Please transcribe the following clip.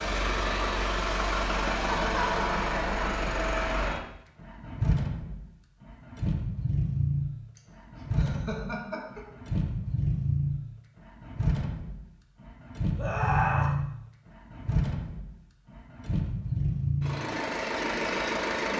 (no speech)